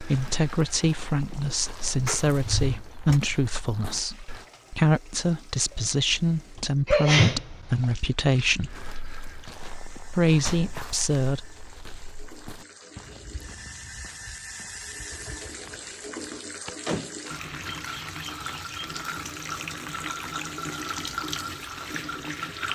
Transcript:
integrity, frankness, sincerity and truthfulness, character, disposition, temperament and reputation, crazy, absurd,